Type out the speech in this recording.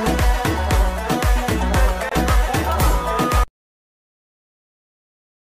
(no speech)